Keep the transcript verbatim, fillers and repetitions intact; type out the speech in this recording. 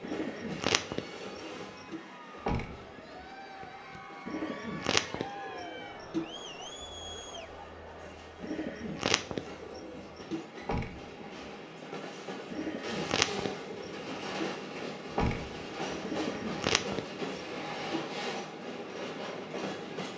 (no speech)